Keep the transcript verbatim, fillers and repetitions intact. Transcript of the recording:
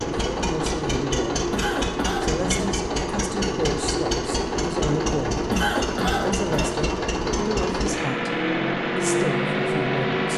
also really well. So as these custard ball slops goes on the board, as Lester, pulling off his hat, is still for a few moments.